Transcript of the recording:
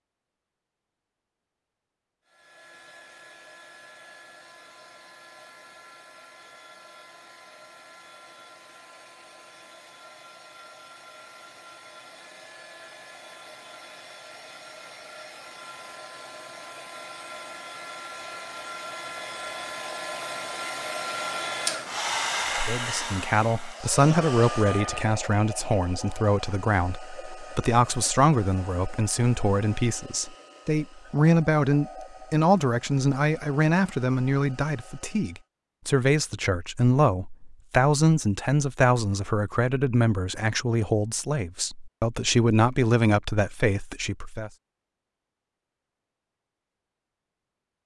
Pigs and cattle, the son had a rope ready to cast round its horns and throw it to the ground, but the ox was stronger than the rope and soon tore it in pieces. They ran about in all directions, and I ran after them and nearly died of fatigue. Surveys the church, and lo, thousands and tens of thousands of her accredited members actually hold slaves. Felt that she would not be living up to that faith that she professed.